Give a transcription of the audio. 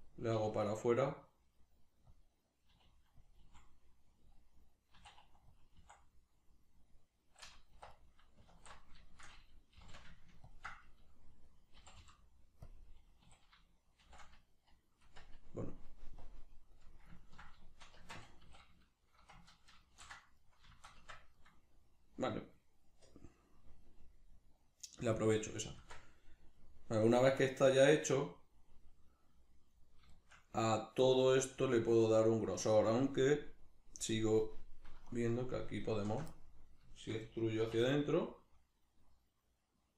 le hago para afuera. Bueno. Vale. Le aprovecho esa. Vale, una vez que está ya hecho, a todo esto le puedo dar un grosor, aunque sigo viendo que aquí podemos, si extruyo hacia adentro,